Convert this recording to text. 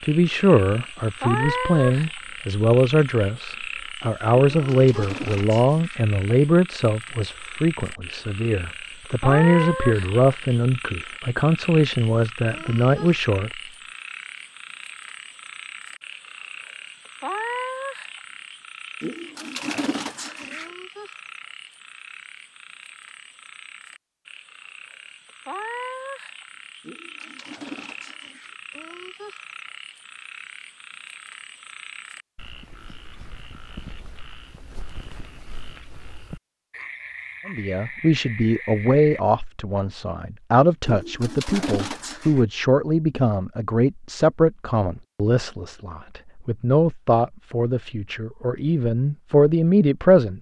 To be sure, our food was plain, as well as our dress. Our hours of labor were long, and the labor itself was frequently severe. The pioneers appeared rough and uncouth. My consolation was that the night was short, we should be away off to one side, out of touch with the people who would shortly become a great separate common, listless lot, with no thought for the future or even for the immediate present.